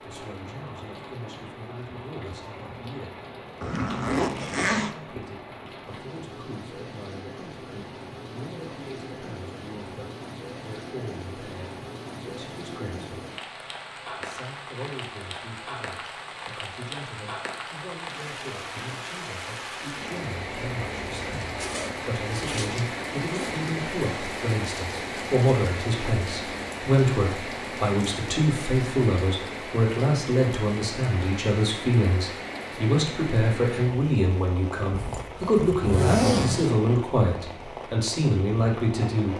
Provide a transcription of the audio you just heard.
Or moderate his pace. Wentworth, by which the two faithful lovers were at last led to understand each other's feelings. You must prepare for M. William when you come, a good-looking lad, civil and quiet, and seemingly likely to do